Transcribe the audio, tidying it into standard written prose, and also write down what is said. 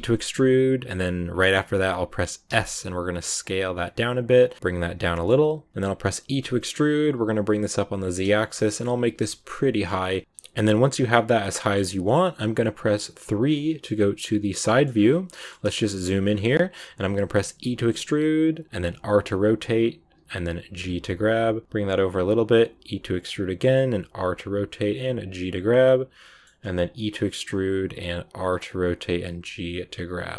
to extrude, and then right after that I'll press S and we're going to scale that down a bit, bring that down a little, and then I'll press E to extrude. We're going to bring this up on the Z-axis and I'll make this pretty high. And then once you have that as high as you want, I'm going to press 3 to go to the side view. Let's just zoom in here, and I'm going to press E to extrude, and then R to rotate, and then G to grab. Bring that over a little bit, E to extrude again, and R to rotate, and G to grab. And then E to extrude, and R to rotate, and G to grab.